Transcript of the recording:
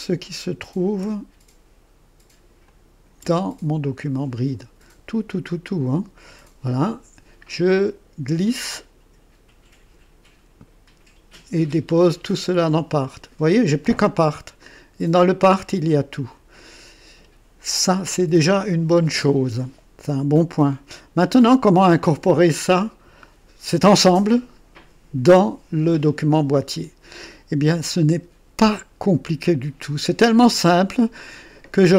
ce qui se trouve dans mon document bride. Tout, hein. Voilà, je glisse et dépose tout cela dans Part. Vous voyez, j'ai plus qu'un Part. Et dans le Part, il y a tout. Ça, c'est déjà une bonne chose. C'est un bon point. Maintenant, comment incorporer ça, cet ensemble, dans le document boîtier? Eh bien, ce n'est pas compliqué du tout. C'est tellement simple que je